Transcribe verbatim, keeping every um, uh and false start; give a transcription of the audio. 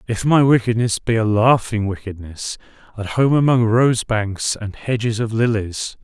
If my wickedness be a laughing wickedness, at home among rosebanks and hedges of lilies,